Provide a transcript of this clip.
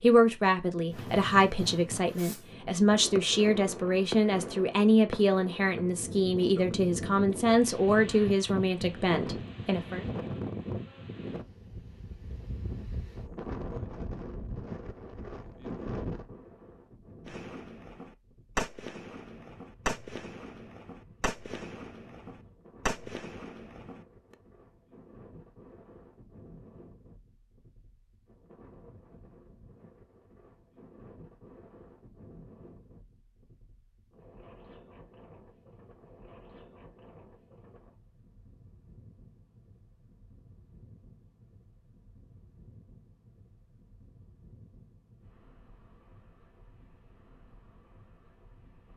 He worked rapidly, at a high pitch of excitement, as much through sheer desperation as through any appeal inherent in the scheme, either to his common sense or to his romantic bent.